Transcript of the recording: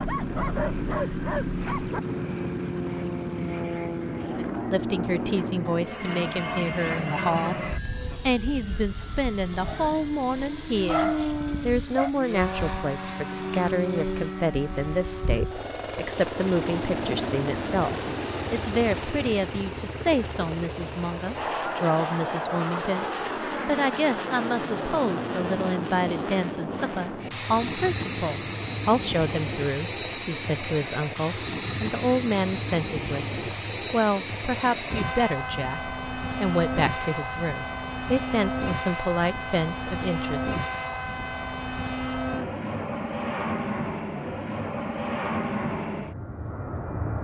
Lifting her teasing voice to make him hear her in the hall. And he's been spending the whole morning here. There's no more natural place for the scattering of confetti than this state, except the moving picture scene itself. It's very pretty of you to say so, Mrs. Munger, drawled Mrs. Wilmington. But I guess I must oppose a little invited dance and supper on principle. I'll show them through, he said to his uncle, and the old man assented with, well, perhaps you'd better, Jack, and went back to his room. They fenced with some polite fence of interest.